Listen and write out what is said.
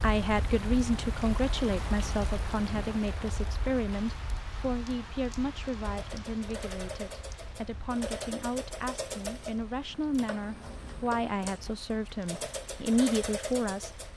I had good reason to congratulate myself upon having made this experiment, for he appeared much revived and invigorated, and upon getting out asked me, in a rational manner, why I had so served him. Immediately for us,